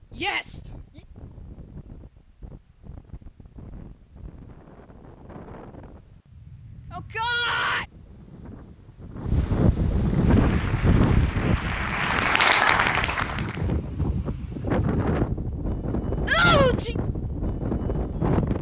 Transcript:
Yes! Oh God! Oh,